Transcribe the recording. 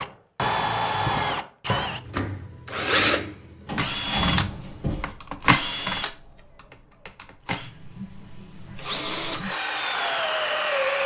(no speech)